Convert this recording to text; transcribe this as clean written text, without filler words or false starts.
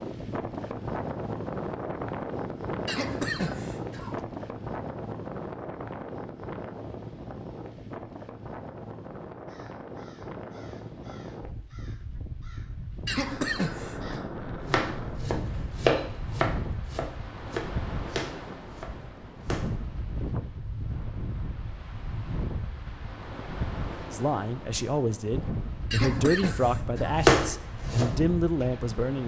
lying, as she always did, in her dirty frock by the ashes, and her dim little lamp was burning